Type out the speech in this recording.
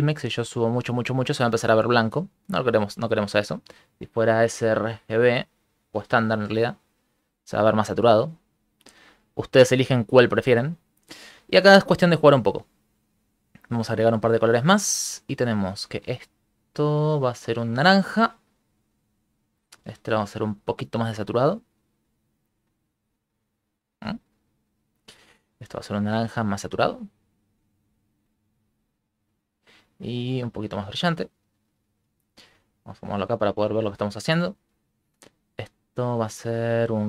Si yo subo mucho, se va a empezar a ver blanco. No queremos eso. Si fuera sRGB o estándar en realidad, se va a ver más saturado. Ustedes eligen cuál prefieren. Y acá es cuestión de jugar un poco. Vamos a agregar un par de colores más. Y tenemos que esto va a ser un naranja. Este va a ser un poquito más desaturado. Esto va a ser un naranja más saturado. Y un poquito más brillante. Vamos a moverlo acá para poder ver lo que estamos haciendo. Esto va a ser un